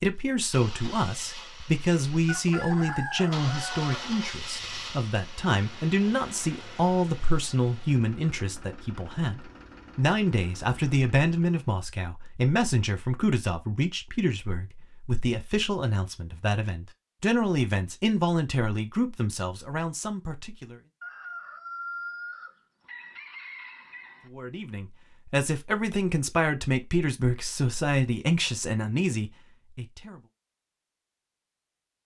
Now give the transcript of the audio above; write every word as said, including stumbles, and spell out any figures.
It appears so to us because we see only the general historic interest of that time and do not see all the personal human interest that people had. Nine days after the abandonment of Moscow, a messenger from Kutuzov reached Petersburg with the official announcement of that event. General events involuntarily group themselves around some particular toward evening, as if everything conspired to make Petersburg society anxious and uneasy. A terrible